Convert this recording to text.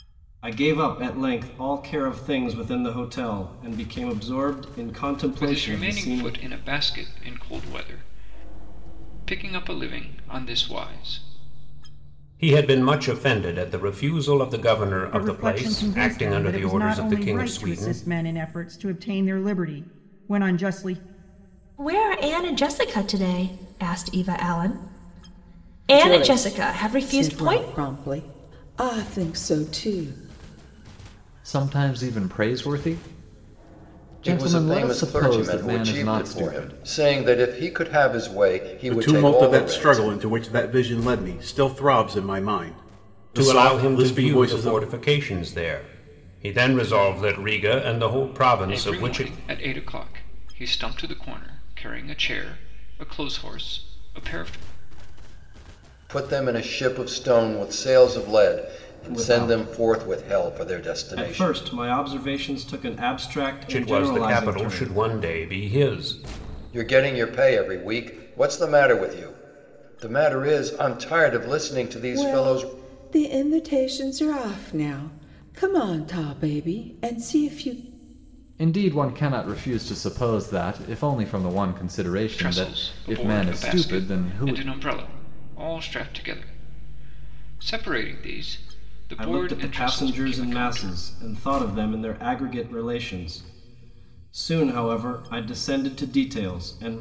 I gave up at length all care of things within the hotel, and became absorbed in contemplation of the scene. With his remaining foot in a basket in cold weather, picking up a living on this wise. He had been much offended at the refusal of the governor of the place, acting under the orders of the King of Sweden, to assist men in efforts to obtain their liberty, when unjustly. Where are Anne and Jessica today? Asked Eva Allen. Anne and Jessica have refused promptly. I think so too. Sometimes even praiseworthy? Gentlemen, let us suppose that man is not stupid, saying that if he could have his way, he would take all the tumult of that struggle into which that vision led me still throbs in my mind. To allow him to view the fortifications there. He then resolved that Riga and the whole province of which it... At 8 o'clock, he stumped to the corner, carrying a chair, a clothes horse, a pair of... Put them in a ship of stone with sails of lead, and send them forth with hell for their destination. At first, my observations took an abstract and generalizing turn. It was the capital should one day be his. You're getting your pay every week. What's the matter with you? The matter is, I'm tired of listening to these fellows. The invitations are off now. Come on, Tall Baby, and see if you... Indeed, one cannot refuse to suppose that, if only from the one consideration Trestles, that if man is stupid, then who... And an umbrella, all strapped together. Separating these, I looked at the passengers in masses, and thought of them in their aggregate relations. Soon, however, I descended to details, and